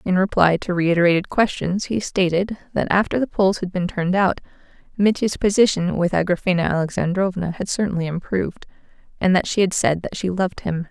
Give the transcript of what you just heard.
In reply to reiterated questions, he stated that after the polls had been turned out, Mitya's position with Agrafena Alexandrovna had certainly improved, and that she had said that she loved him.